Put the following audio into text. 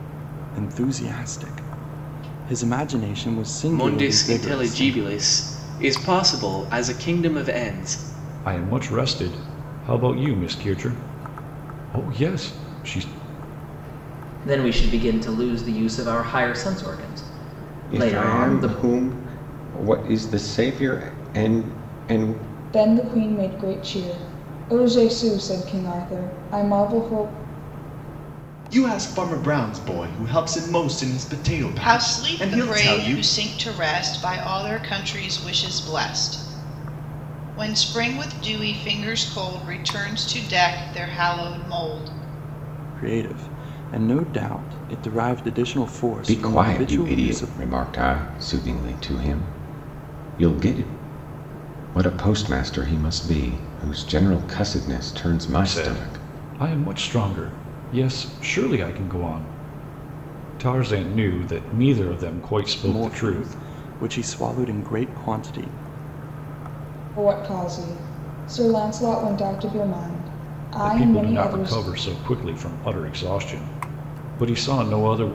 enthusiastic. His imagination was singularly Mundus intelligibilis is possible as a kingdom of ends. I am much rested. How about you, Miss Kircher? Oh, yes, she's... Then we should begin to lose the use of our higher sense organs. Later on, what is the Savior and... Then the Queen made great cheer. O Jesus, said King Arthur, I marvel hope... You ask Farmer Brown's boy, who helps him most in his potato patch. How sleep and the brave who sink to rest by all their country's wishes blessed. When spring with dewy fingers cold returns to deck their hallowed mold. Creative, and no doubt it derived additional force. Be quiet, you idiot, remarked I soothingly to him. You'll get it. What a postmaster he must be, whose general cussedness turns my stomach. I am much stronger. Yes, surely I can go on. Tarzan knew that neither of them quite spoke the truth, which he swallowed in great quantity. For what cause ye? Sir Lancelot went out of your mind. I and many others... People do not recover so quickly from utter exhaustion, but he saw no other